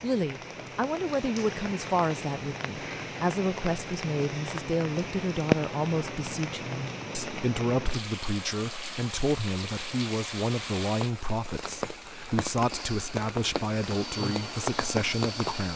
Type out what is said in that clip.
Lily, I wonder whether you would come as far as that with me. As the request was made, Mrs. Dale looked at her daughter almost beseechingly. Interrupted the preacher and told him that he was one of the lying prophets who sought to establish by adultery the succession of the crown.